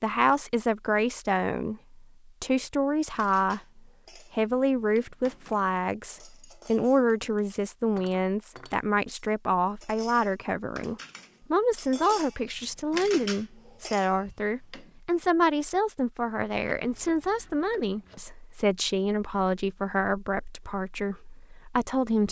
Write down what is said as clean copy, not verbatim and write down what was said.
The house is of gray stone, 2 stories high, heavily roofed with flags, in order to resist the winds that might strip off a lighter covering. "Mama sends all her pictures to London," said Arthur, "and somebody sells them for her there and sends us the money," said she in apology for her abrupt departure. "I told him